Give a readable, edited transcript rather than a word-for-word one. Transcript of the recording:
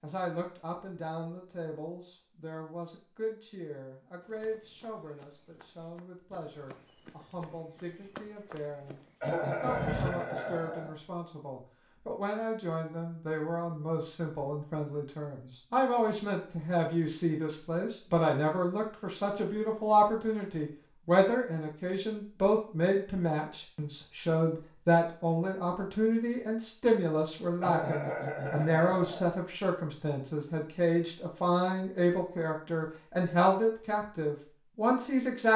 As I looked up and down the tables there was a good cheer, a grave soberness that shone with pleasure, a humble dignity of bearing. I felt somewhat disturbed and responsible, but when I joined them they were on most simple and friendly terms. "I've always meant to have you see this place, but I never looked for such a beautiful opportunity. Weather and occasion both made to match showed that only opportunity and stimulus were lacking. A narrow set of circumstances had caged a fine, able character and held it captive. One sees exactly